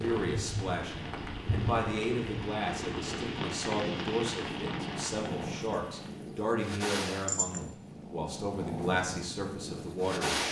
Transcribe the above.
furious splashing, and by the aid of the glass I distinctly saw the dorsal fins of several sharks darting here and there among them, whilst over the glassy surface of the water